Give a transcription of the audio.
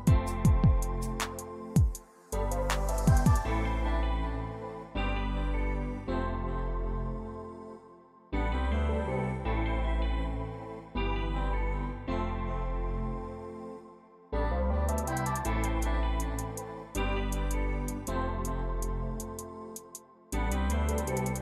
(no speech)